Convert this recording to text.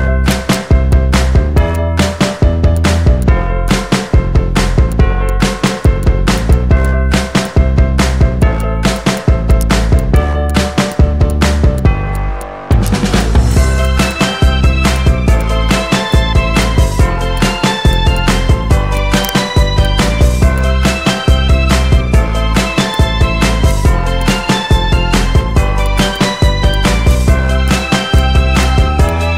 (no speech)